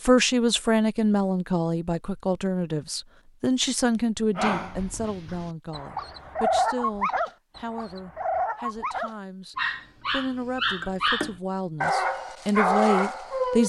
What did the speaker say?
First she was frantic and melancholy by quick alternatives. Then she sunk into a deep and settled melancholy, which still, however, has at times been interrupted by fits of wildness, and of late